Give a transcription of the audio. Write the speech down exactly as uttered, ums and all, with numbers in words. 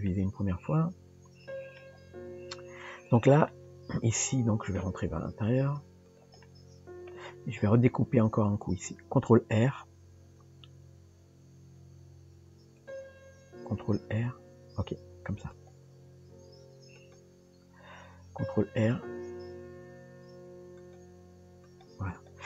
vivez une première fois. Donc là, ici, donc je vais rentrer vers l'intérieur. Je vais redécouper encore un coup ici. contrôle R. contrôle R. Ok, comme ça. contrôle R. Voilà.